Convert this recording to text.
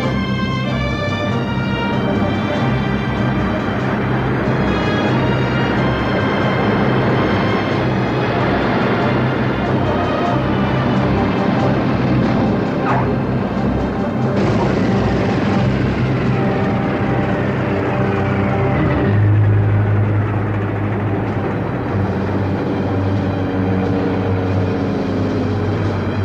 (no speech)